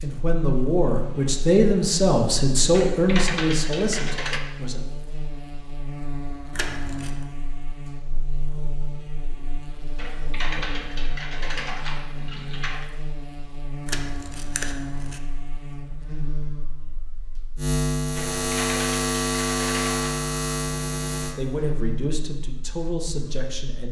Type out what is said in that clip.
And when the war, which they themselves had so earnestly solicited, was it? They would have reduced him to total subjection and